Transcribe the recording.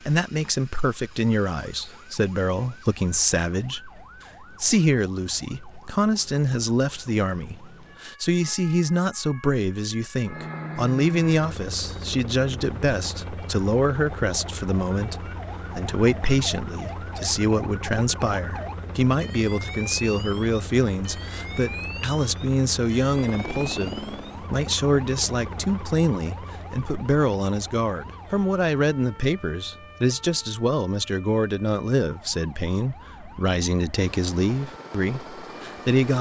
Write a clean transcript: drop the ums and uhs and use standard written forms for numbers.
"And that makes him perfect in your eyes," said Beryl, looking savage. "See here, Lucy, Conniston has left the army, so you see he's not so brave as you think." On leaving the office she judged it best to lower her crest for the moment, and to wait patiently to see what would transpire. He might be able to conceal her real feelings, but Alice, being so young and impulsive, might show her dislike too plainly and put Beryl on his guard. "From what I read in the papers, it is just as well Mr. Gore did not live," said Payne, rising to take his leave. "That he got